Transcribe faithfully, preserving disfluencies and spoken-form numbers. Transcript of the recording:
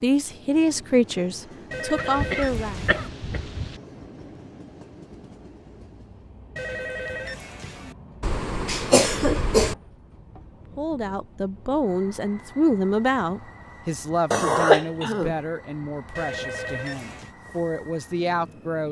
These hideous creatures took off their wrath. Pulled out the bones and threw them about. His love for Dinah was better and more precious to him, for it was the outgrowth